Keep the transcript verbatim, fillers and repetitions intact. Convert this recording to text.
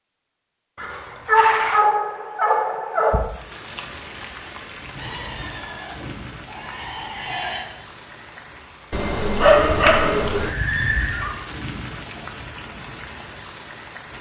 (no speech)